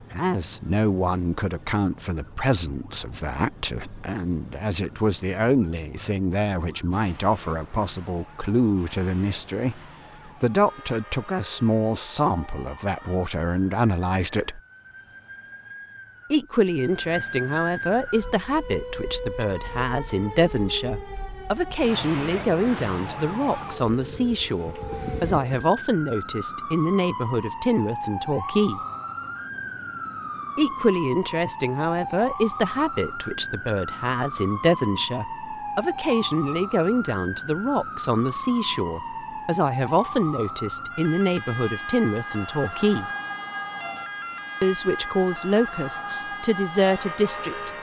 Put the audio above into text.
As no one could account for the presence of that, and as it was the only thing there which might offer a possible clue to the mystery, the doctor took a small sample of that water and analysed it. Equally interesting, however, is the habit which the bird has in Devonshire of occasionally going down to the rocks on the seashore, as I have often noticed in the neighbourhood of Teignmouth and Torquay. Equally interesting, however, is the habit which the bird has in Devonshire of occasionally going down to the rocks on the seashore, as I have often noticed in the neighbourhood of Teignmouth and Torquay. Which cause locusts to desert a district